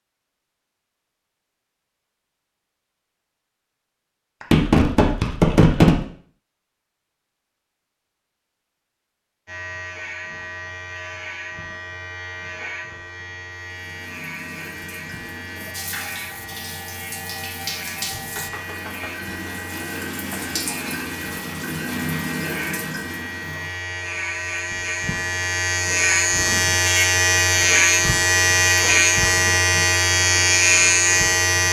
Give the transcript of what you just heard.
(no speech)